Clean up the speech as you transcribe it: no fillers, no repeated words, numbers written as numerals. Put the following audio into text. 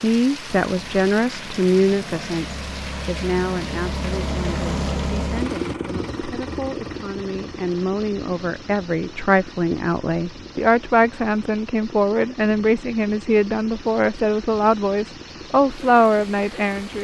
He that was generous to munificence is now an absolute wonder, descending from a pitiful economy and moaning over every trifling outlay. The archwag Samson came forward, and embracing him as he had done before, said with a loud voice, "O flower of knight errantry!